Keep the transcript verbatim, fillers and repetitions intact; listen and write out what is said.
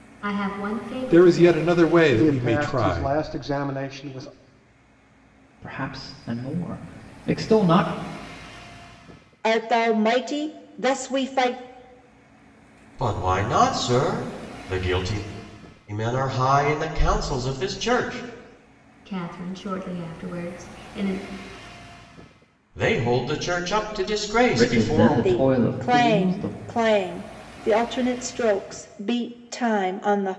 I have one favor. There is yet another way that we may try. His last examination was perhaps and more. Extol not. Art thou mighty? Thus we fight. But why not, sir? The guilty men are high in the councils of this church. Catherine shortly afterwards, in an... They hold the church up to disgrace before... The clang, clang, the alternate strokes beat time on the